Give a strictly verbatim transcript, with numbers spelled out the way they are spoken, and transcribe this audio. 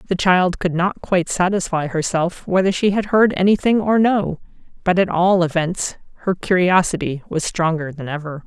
The child could not quite satisfy herself whether she had heard anything or no, but at all events, her curiosity was stronger than ever.